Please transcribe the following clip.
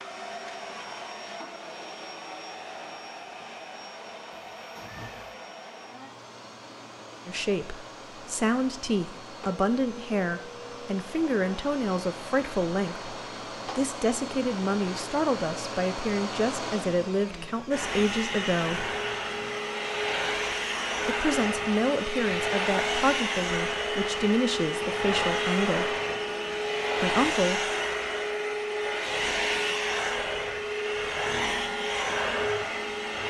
Shape, sound teeth, abundant hair, and finger and toenails of frightful length. This desiccated mummy startled us by appearing just as it had lived countless ages ago. It presents no appearance of that positively which diminishes the facial angle. My uncle,